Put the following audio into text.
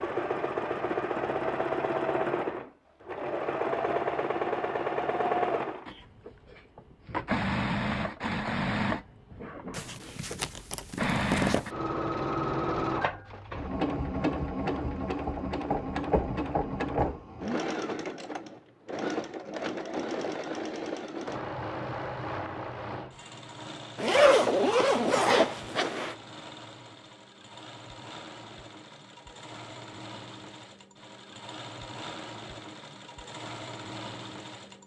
(no speech)